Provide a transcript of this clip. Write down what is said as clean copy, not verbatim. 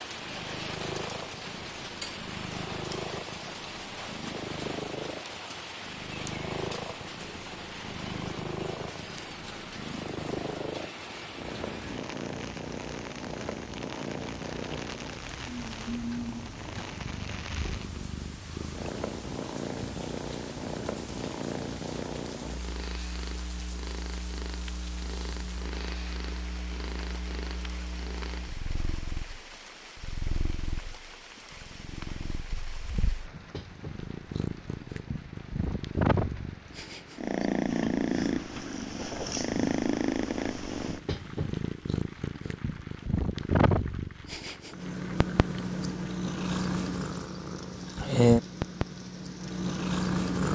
(no speech)